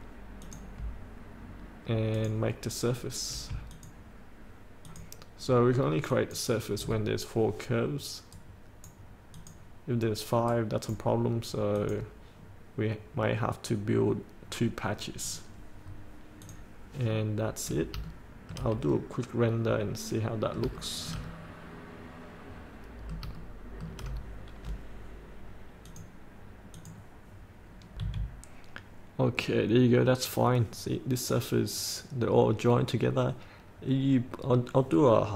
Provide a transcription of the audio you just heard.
and make the surface. So we can only create a surface when there's 4 curves. If there's 5, that's a problem, so we might have to build 2 patches. And that's it. I'll do a quick render and see how that looks. Okay, there you go, that's fine. See, this surface, they're all joined together. I'll do a